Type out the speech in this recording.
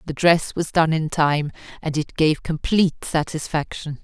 The dress was done in time, and it gave complete satisfaction.